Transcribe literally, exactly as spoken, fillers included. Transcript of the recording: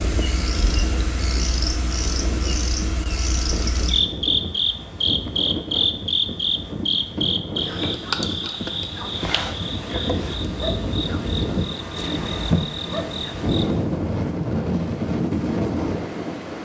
(no speech)